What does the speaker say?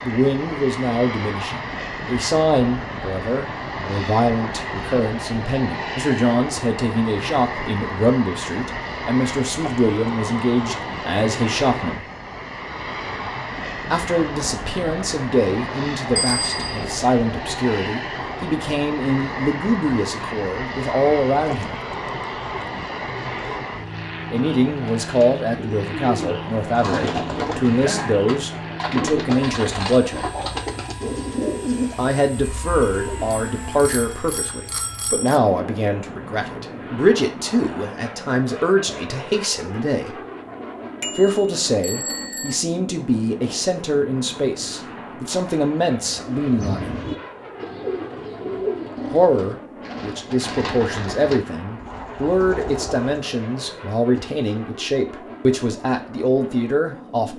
The wind was now diminishing. A sign, however, of a violent recurrence impending. Mr. Johns had taken a shop in Rumble Street, and Mr. Sweet William was engaged as his shopman. After the disappearance of day into the vast and silent obscurity, he became in lugubrious accord with all around him. A meeting was called at the Dover Castle, North Adelaide, to enlist those who took an interest in bloodshed. I had deferred our departure purposely, but now I began to regret it. Bridget, too, at times urged me to hasten the day. Fearful to say, he seemed to be a center in space, with something immense looming on him. Horror, which disproportions everything, blurred its dimensions while retaining its shape, which was at the old theater off